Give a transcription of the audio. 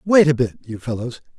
Wait a bit, you fellows.